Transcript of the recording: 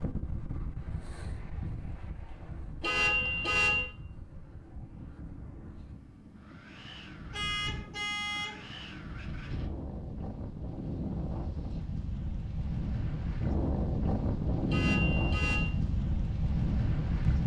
(no speech)